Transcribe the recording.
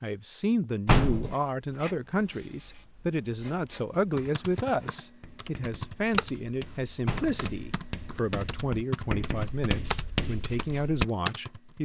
I have seen the new art in other countries, but it is not so ugly as with us. It has fancy and it has simplicity. For about 20 or 25 minutes, when taking out his watch,